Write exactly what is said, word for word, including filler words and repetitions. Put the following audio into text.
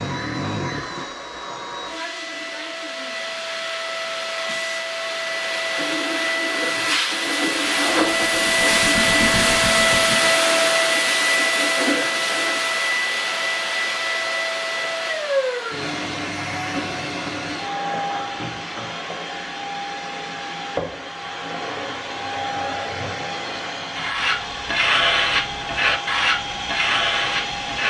(no speech)